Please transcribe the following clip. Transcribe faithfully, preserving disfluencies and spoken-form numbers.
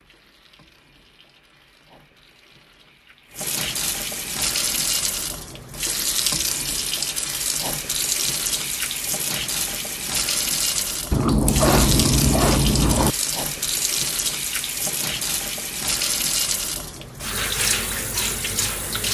(no speech)